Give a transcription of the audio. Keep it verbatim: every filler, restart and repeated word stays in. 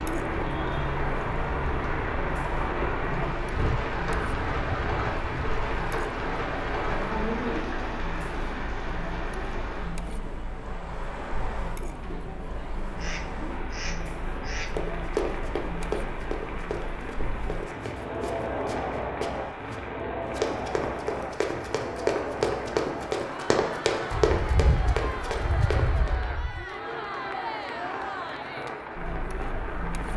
(no speech)